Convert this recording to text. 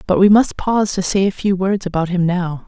but we must pause to say a few words about him now.